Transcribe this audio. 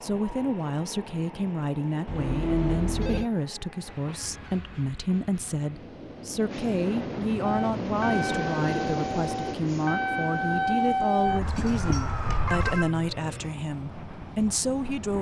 So within a while Sir Kay came riding that way, and then Sir Gaheris took his horse and met him and said, Sir Kay, ye are not wise to ride at the request of King Mark, for he dealeth all with treason. And the knight after him. And so he drove